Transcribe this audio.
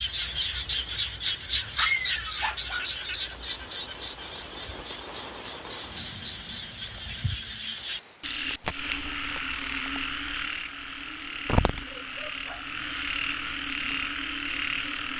(no speech)